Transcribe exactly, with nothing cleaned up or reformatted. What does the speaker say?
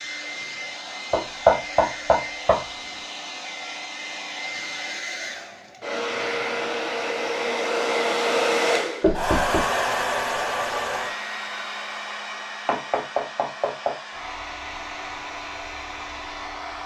(no speech)